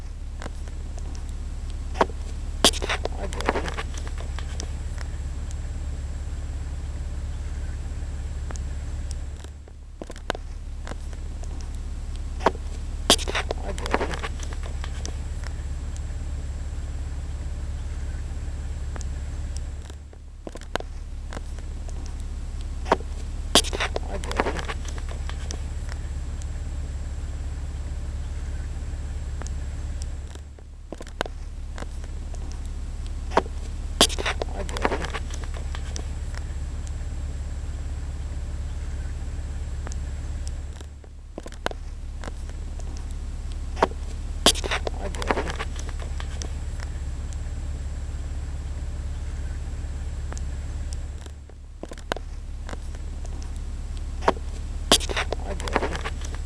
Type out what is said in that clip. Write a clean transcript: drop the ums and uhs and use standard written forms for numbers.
(no speech)